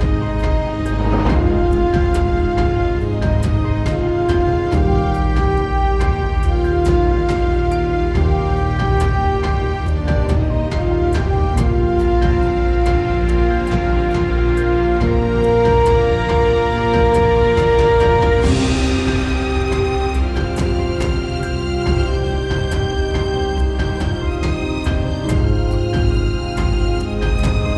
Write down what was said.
(no speech)